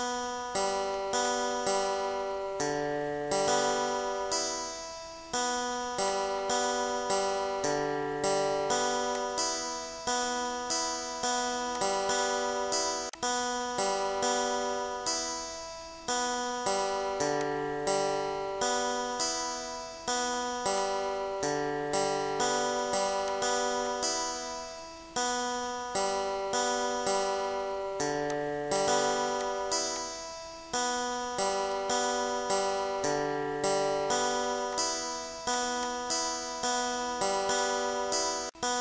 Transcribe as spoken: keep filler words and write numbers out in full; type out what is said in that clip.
(no speech)